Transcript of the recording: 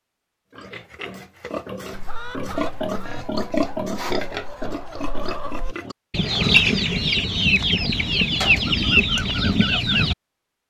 (no speech)